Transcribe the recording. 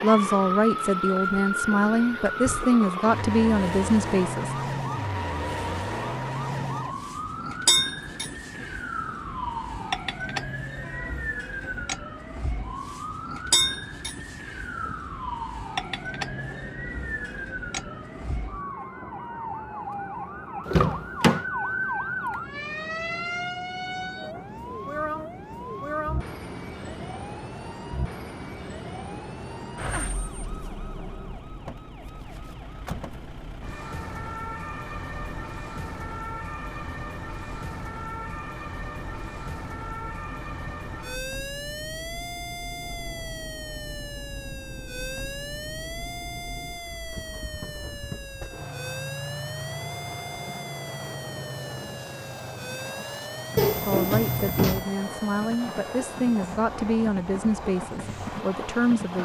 "Love's all right," said the old man, smiling, "but this thing has got to be on a business basis." "All right," said the old man, smiling, "but this thing has got to be on a business basis, or the terms of the